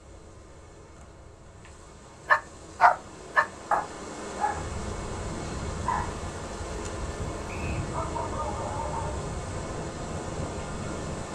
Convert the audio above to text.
(no speech)